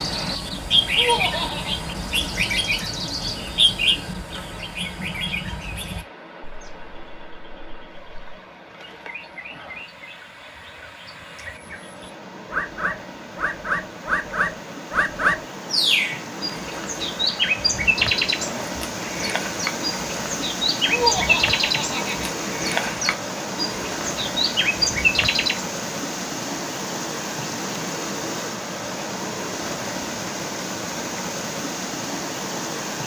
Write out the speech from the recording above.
(no speech)